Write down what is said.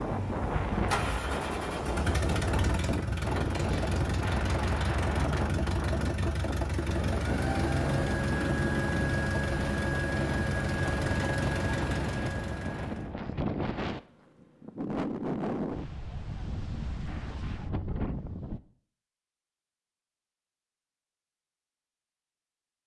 (no speech)